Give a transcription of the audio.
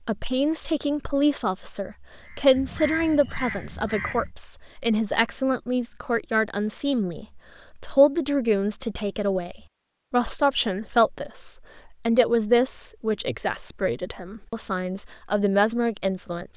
A painstaking police officer, considering the presence of a corpse in His Excellency's courtyard unseemly, told the dragoons to take it away. Rostopchín felt this, and it was this which exasperated him. Signs of the mesmeric influence